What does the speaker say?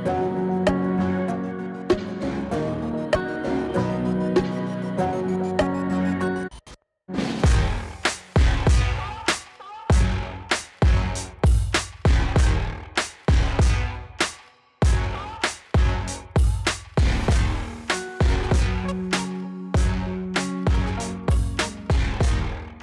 (no speech)